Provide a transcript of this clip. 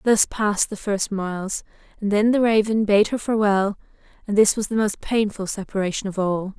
Thus passed the first miles, and then the raven bade her farewell, and this was the most painful separation of all.